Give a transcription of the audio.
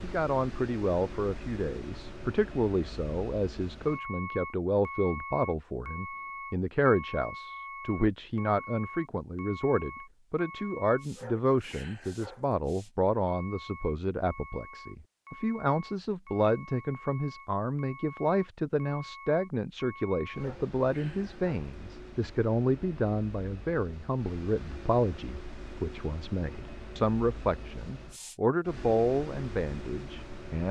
He got on pretty well for a few days, particularly so as his coachman kept a well-filled bottle for him in the carriage house, to which he not unfrequently resorted, but a too ardent devotion to this bottle brought on the supposed apoplexy. A few ounces of blood taken from his arm may give life to the now stagnant circulation of the blood in his veins. This could only be done by a very humbly written apology, which was made. Some reflection, ordered a bowl and bandage,